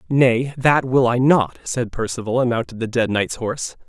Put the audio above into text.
"Nay, that will I not," said Perceval, and mounted the dead knight's horse.